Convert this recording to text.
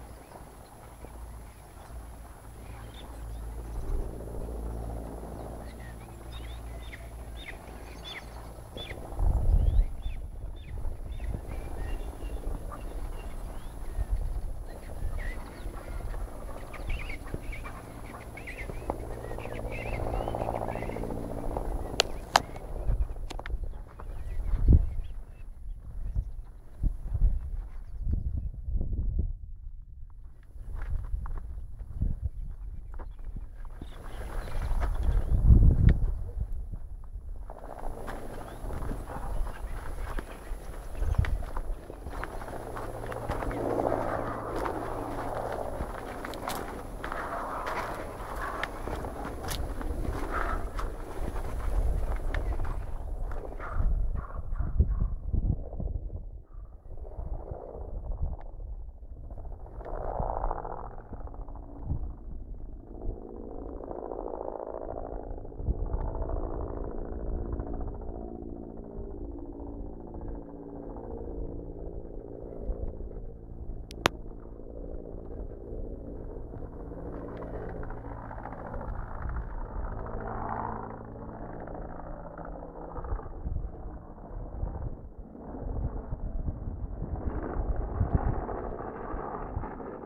(no speech)